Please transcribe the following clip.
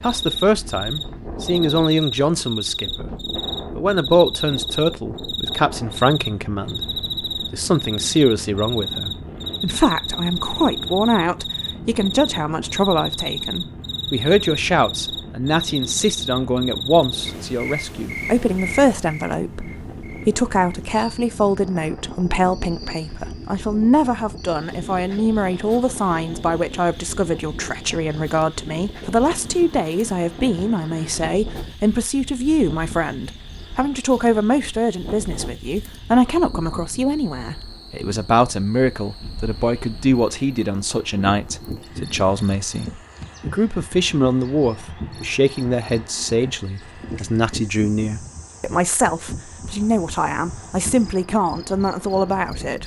Passed the first time, seeing as only young Johnson was skipper, but when a boat turns turtle with Captain Frank in command, there's something seriously wrong with her. In fact, I am quite worn out. You can judge how much trouble I've taken. We heard your shouts, and Natty insisted on going at once to your rescue. Opening the first envelope, he took out a carefully folded note on pale pink paper. I shall never have done if I enumerate all the signs by which I have discovered your treachery in regard to me. For the last 2 days I have been, I may say, in pursuit of you, my friend, having to talk over most urgent business with you, and I cannot come across you anywhere. It was about a miracle that a boy could do what he did on such a night, said Charles Macy. A group of fishermen on the wharf were shaking their heads sagely as Natty drew near. Myself, but you know what I am. I simply can't, and that's all about it.